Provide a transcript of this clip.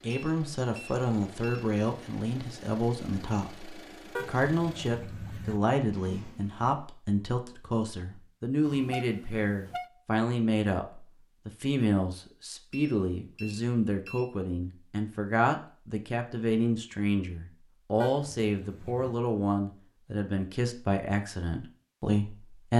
Abram set a foot on the third rail and leaned his elbows on the top. The Cardinal chipped delightedly and hopped and tilted closer. The newly mated pair finally made up. The females speedily resumed their coquetting and forgot the captivating stranger, all save the poor little one that had been kissed by accident.